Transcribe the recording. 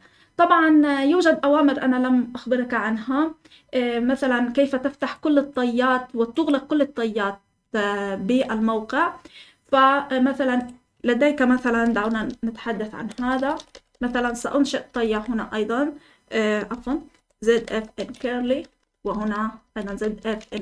طبعا يوجد أوامر أنا لم أخبرك عنها، مثلا كيف تفتح كل الطيات وتغلق كل الطيات بالموقع. فمثلا لديك مثلا، دعونا نتحدث عن هذا، مثلا سأنشئ طية هنا أيضا، عفوا ZF in curly، وهنا أيضا ZF in